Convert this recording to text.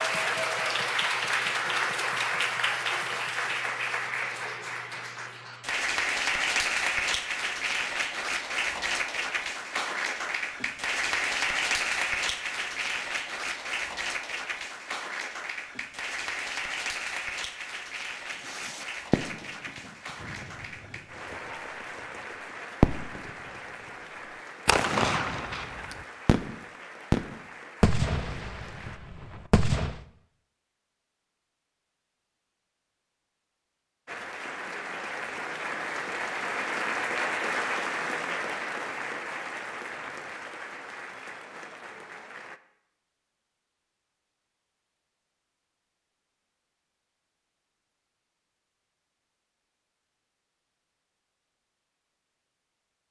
(no speech)